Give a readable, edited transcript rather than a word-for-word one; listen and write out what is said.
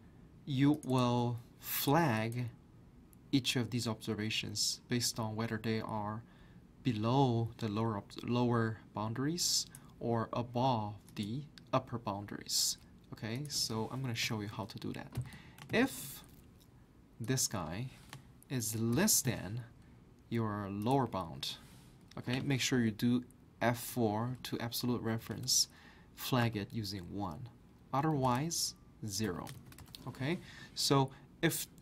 you will flag each of these observations based on whether they are below the lower boundaries or above the upper boundaries. Okay, so I'm going to show you how to do that. If this guy is less than your lower bound, okay, make sure you do F4 to absolute reference, flag it using 1. Otherwise, 0. Okay, so if